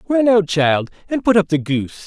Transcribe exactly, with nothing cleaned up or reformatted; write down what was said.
Run out, child, and put up the goose.